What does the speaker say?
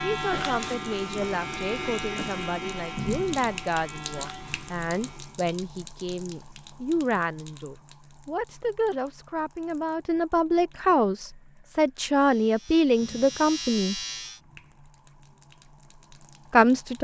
He saw Trumpet Major Loveday quoting somebody like you in that garden walk, and when he came, you ran indoor. "What's the good of scrapping about in a public house?" said Charlie, appealing to the company. "Comes to